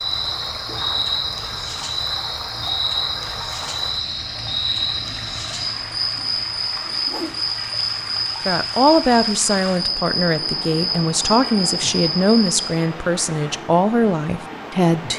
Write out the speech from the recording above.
Forgot all about her silent partner at the gate and was talking as if she had known this grand personage all her life. Had